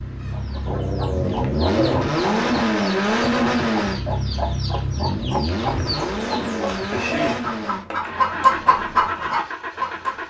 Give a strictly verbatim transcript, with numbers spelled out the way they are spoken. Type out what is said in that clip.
Ixi.